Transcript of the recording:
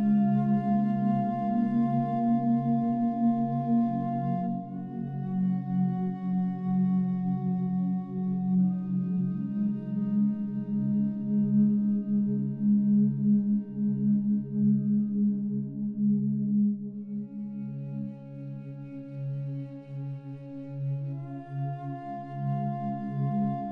(no speech)